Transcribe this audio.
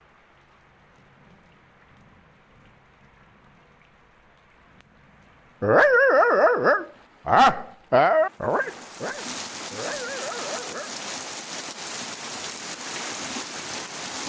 (no speech)